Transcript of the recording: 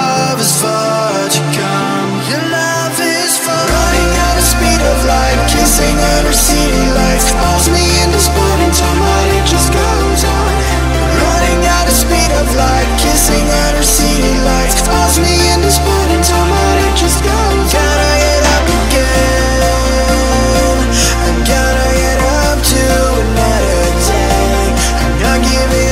Love is far to come. Your love is far. Running at the speed of light, kissing every city lights, calls me in this morning time, but it just goes on. Running at the speed of light, kissing every city lights, calls me in this morning time, but it just goes on. Can I get up again? And can I get up to another day? I'm not giving